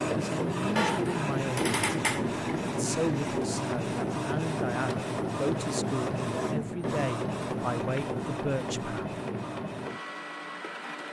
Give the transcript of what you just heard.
usually my own. It's so little snow that Anne and Diana go to school every day by way of the birch path.